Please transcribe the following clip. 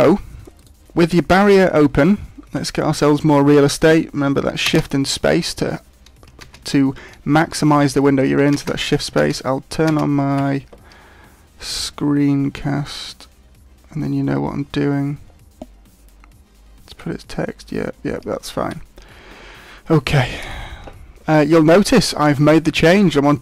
So, with your barrier open, let's get ourselves more real estate. Remember that shift and space to maximise the window you're in, so that shift space. I'll turn on my screencast, and then you know what I'm doing. Let's put its text, yeah, that's fine. Okay, you'll notice I've made the change. I'm on